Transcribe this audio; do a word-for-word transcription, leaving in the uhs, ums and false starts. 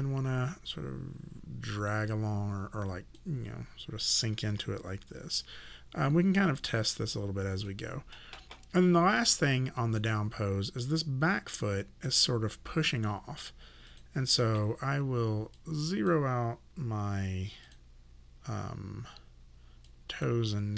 and want to sort of drag along or, or like, you know, sort of sink into it like this. Um, we can kind of test this a little bit as we go. And then the last thing on the down pose is this back foot is sort of pushing off. And so I will zero out my um, toes and